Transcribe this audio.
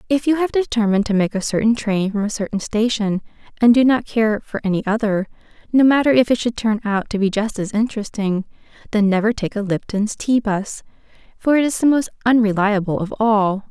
If you have determined to make a certain train from a certain station and do not care for any other, no matter if it should turn out to be just as interesting, then never take a Lipton's tea bus, for it is the most unreliable of all.